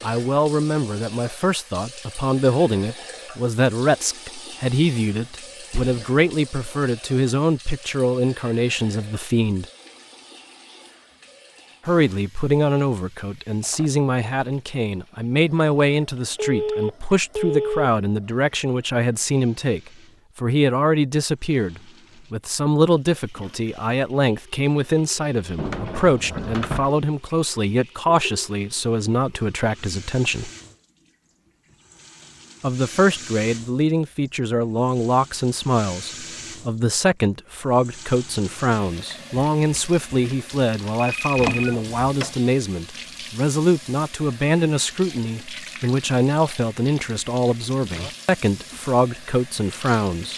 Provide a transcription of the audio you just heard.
I well remember that my first thought, upon beholding it, was that Retsk, had he viewed it, would have greatly preferred it to his own pictorial incarnations of the fiend. Hurriedly putting on an overcoat and seizing my hat and cane, I made my way into the street and pushed through the crowd in the direction which I had seen him take, for he had already disappeared. With some little difficulty, I at length came within sight of him, approached, and followed him closely, yet cautiously, so as not to attract his attention. Of the first grade, the leading features are long locks and smiles. Of the second, frogged coats and frowns. Long and swiftly he fled, while I followed him in the wildest amazement, resolute not to abandon a scrutiny in which I now felt an interest all-absorbing. Second, frogged coats and frowns.